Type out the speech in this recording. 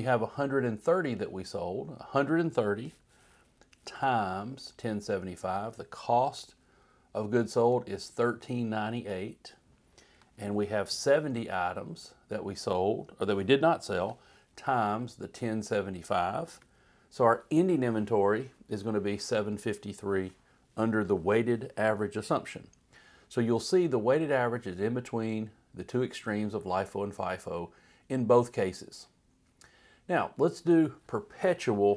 We have 130 that we sold. 130 times 1075. The cost of goods sold is $13.98. And we have 70 items that we sold, or that we did not sell, times the 1075. So our ending inventory is going to be $753 under the weighted average assumption. So you'll see the weighted average is in between the two extremes of LIFO and FIFO in both cases. Now, let's do perpetual